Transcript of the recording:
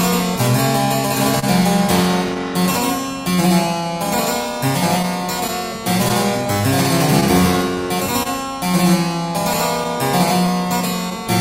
(no speech)